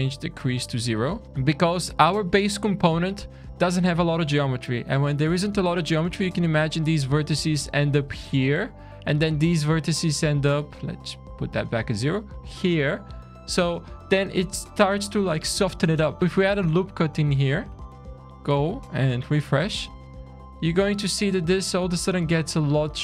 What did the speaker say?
change the crease to 0, because our base component doesn't have a lot of geometry. And when there isn't a lot of geometry, you can imagine these vertices end up here. And then these vertices end up, let's put that back at 0, here. So then it starts to like soften it up. If we add a loop cut in here, go and refresh, you're going to see that this all of a sudden gets a lot